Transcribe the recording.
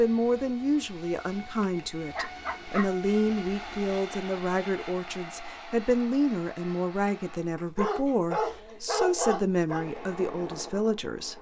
been more than usually unkind to it, and the lean wheat fields and the ragged orchards had been leaner and more ragged than ever before. So said the memory of the oldest villagers.